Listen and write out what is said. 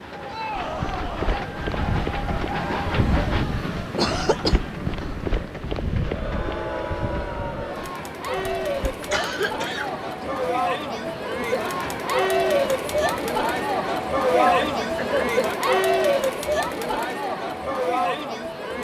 (no speech)